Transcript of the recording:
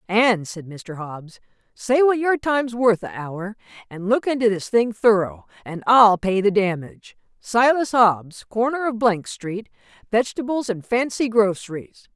And, said Mr. Hobbs, say what your time's worth a hour, and look into this thing thorough, and I'll pay the damage. Silas Hobbs, corner of Blank Street, vegetables and fancy groceries.